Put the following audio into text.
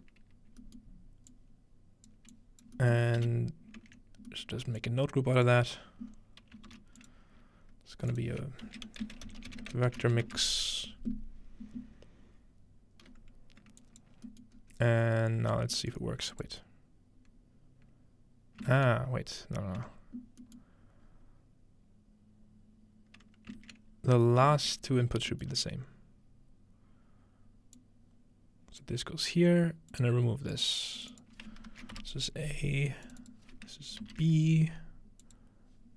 And just make a node group out of that. It's going to be a vector mix. And now let's see if it works. Wait. Wait. No. The last two inputs should be the same. So this goes here, and I remove this. This is A, this is B,